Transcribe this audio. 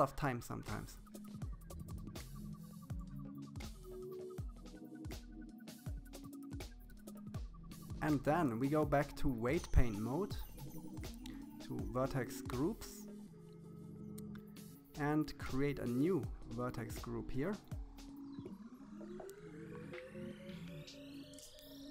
of time sometimes. And then we go back to weight paint mode, to vertex groups, and create a new vertex group here.